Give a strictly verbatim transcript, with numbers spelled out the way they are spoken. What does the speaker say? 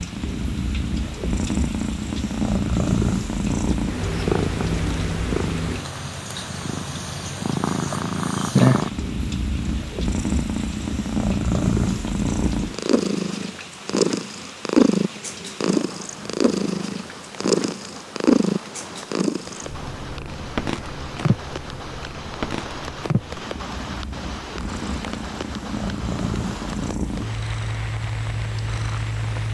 (no speech)